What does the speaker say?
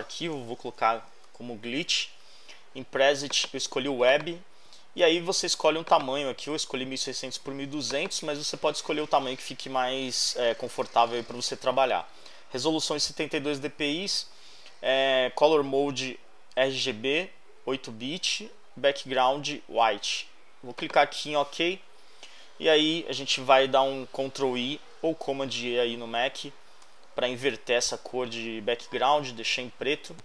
arquivo, vou colocar como glitch. Em preset eu escolhi o web. E aí você escolhe um tamanho aqui, eu escolhi 1600 por 1200, mas você pode escolher o tamanho que fique mais confortável para você trabalhar. Resolução em 72 dpi, Color Mode RGB, 8-bit, Background White. Vou clicar aqui em OK. E aí a gente vai dar um Ctrl I ou Command E aí no Mac para inverter essa cor de background, deixar em preto.